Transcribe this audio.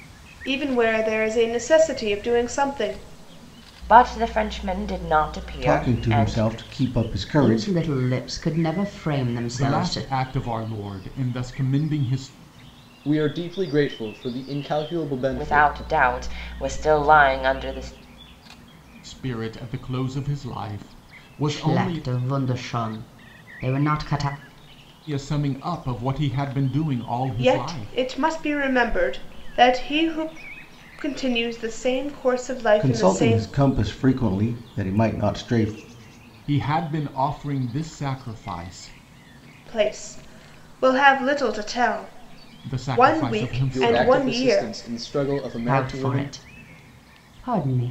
even where there is a necessity of doing something. But the Frenchman did not appear. Talking to himself to keep up his courage. Those little lips could never frame themselves. The last act of our Lord, in thus commending his... We are deeply grateful for the incalculable benefit. Without a doubt, was still lying under the Spirit at the close of his life. Was only the Wunderschön. They were not cut out. A summing up of what he had been doing all his life. Yet it must be remembered that he who continues the same course of life consulting his compass frequently that he might not stray. He had been offering this sacrifice. Place will have little to tell. The sacrifice 1 week of himself. And 1 year. In the struggle of American women. Pardon me.